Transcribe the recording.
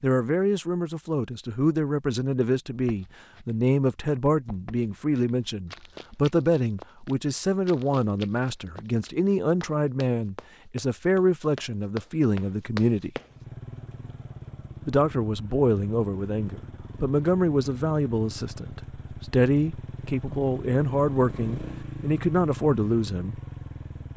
There are various rumors afloat as to who their representative is to be, the name of Ted Barton being freely mentioned. But the betting, which is 7-1 on the Master against any untried man, is a fair reflection of the feeling of the community." The doctor was boiling over with anger, but Montgomery was a valuable assistant. Steady, capable, and hard-working, and he could not afford to lose him.